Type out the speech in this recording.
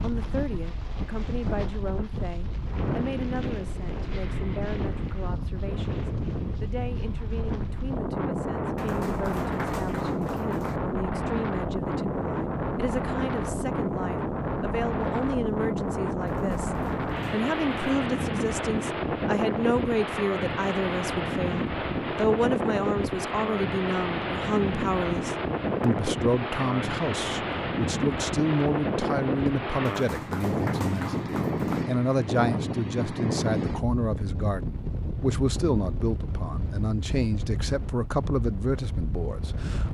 On the 30th, accompanied by Jerome Fay, I made another ascent to make some barometrical observations, the day intervening between the two ascents being devoted to establishing the camp on the extreme edge of the timberline. It is a kind of second life, available only in emergencies like this, and having proved its existence, I had no great fear that either of us would fail, though one of my arms was already benumbed and hung powerless. We bestrode Tom's house, which looked still more retiring and apologetic beneath its immensity, and another giant stood just inside the corner of his garden, which was still not built upon and unchanged except for a couple of advertisement boards,